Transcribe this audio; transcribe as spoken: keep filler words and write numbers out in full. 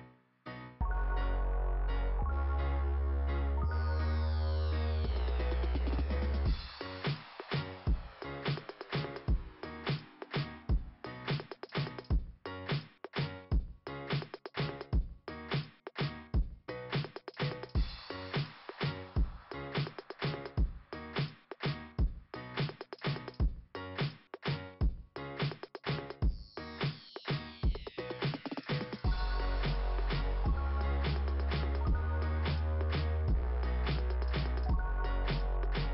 (no speech)